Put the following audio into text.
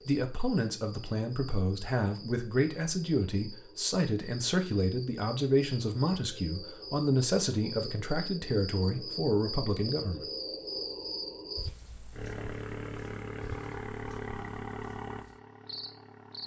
The opponents of the plan proposed have, with great assiduity, cited and circulated the observations of Montesquieu on the necessity of a contracted territory for a republican government.